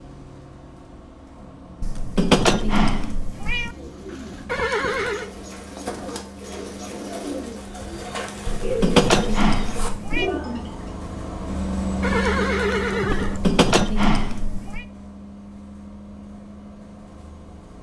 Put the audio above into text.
(no speech)